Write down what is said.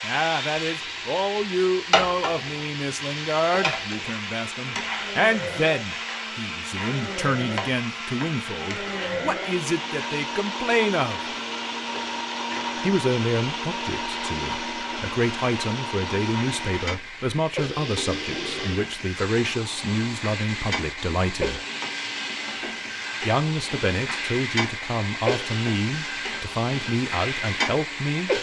Ah, that is all you know of me, Miss Lingard, returned Bascom. And then, he resumed, turning again to Wingfold, what is it that they complain of? He was only an object to me, a great item for a daily newspaper, as much as other subjects in which the voracious, news-loving public delighted. Young Mr. Bennet told you to come after me, to find me out and help me,